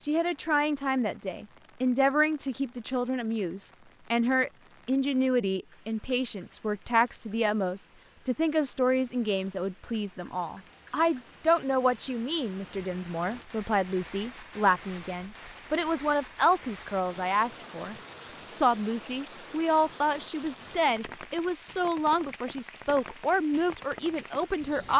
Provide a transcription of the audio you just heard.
She had a trying time that day, endeavoring to keep the children amused, and her ingenuity and patience were taxed to the utmost to think of stories and games that would please them all. "I don't know what you mean, Mr. Dinsmore," replied Lucy, laughing again. "But it was one of Elsie's curls I asked for," sobbed Lucy. "We all thought she was dead. It was so long before she spoke or moved or even opened her